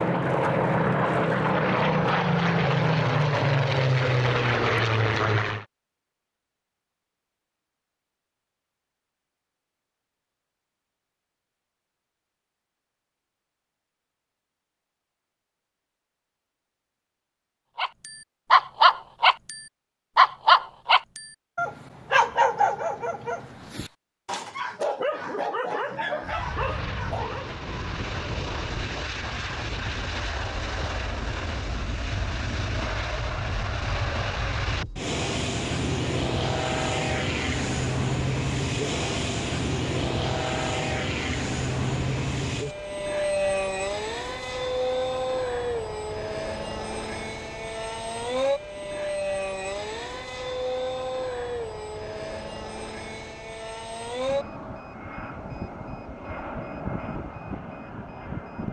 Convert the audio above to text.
(no speech)